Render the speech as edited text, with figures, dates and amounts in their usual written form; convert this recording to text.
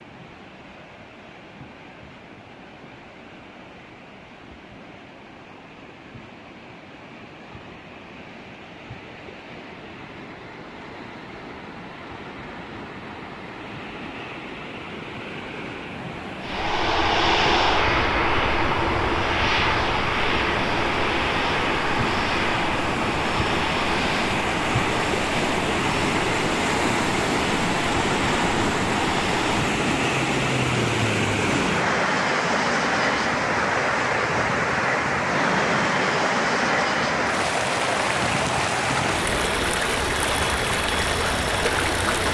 (no speech)